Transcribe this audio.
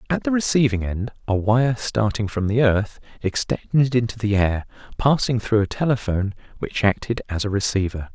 At the receiving end, a wire starting from the Earth extended into the air, passing through a telephone which acted as a receiver.